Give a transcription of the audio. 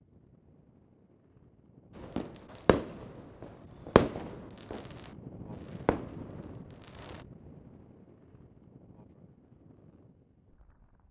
(no speech)